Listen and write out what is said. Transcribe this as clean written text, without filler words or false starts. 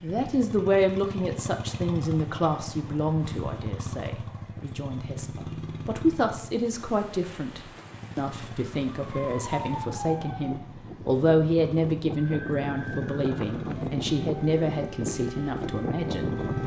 "That is the way of looking at such things in the class you belong to, I dare say," rejoined Hesper. "But with us it is quite different. Enough to think of her as having forsaken him, although he had never given her ground for believing, and she had never had conceit enough to imagine,